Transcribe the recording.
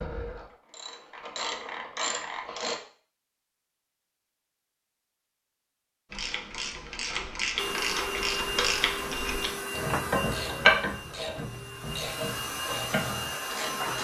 (no speech)